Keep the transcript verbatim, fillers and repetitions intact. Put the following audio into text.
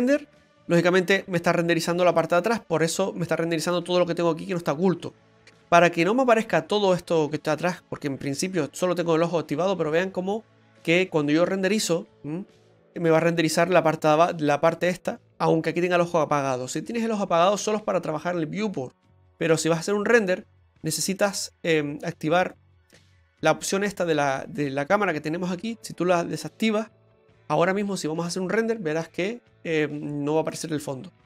render, lógicamente me está renderizando la parte de atrás, por eso me está renderizando todo lo que tengo aquí que no está oculto. Para que no me aparezca todo esto que está atrás, porque en principio solo tengo el ojo activado, pero vean cómo que cuando yo renderizo, ¿m? me va a renderizar la parte, la parte esta, aunque aquí tenga el ojo apagado. Si tienes el ojo apagado solo es para trabajar en el viewport, pero si vas a hacer un render, necesitas eh, activar la opción esta de la, de la cámara que tenemos aquí. Si tú la desactivas, ahora mismo si vamos a hacer un render, verás que eh, no va a aparecer el fondo.